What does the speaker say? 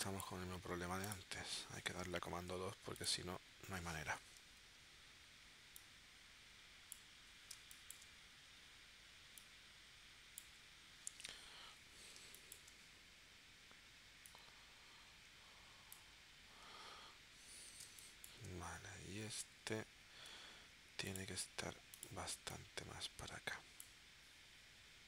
Estamos con el mismo problema de antes. Hay que darle a comando 2 porque si no, no hay manera. Vale, y este tiene que estar bastante más para acá.